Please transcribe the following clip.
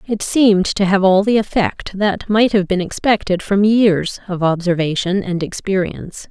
It seemed to have all the effect that might have been expected from years of observation and experience.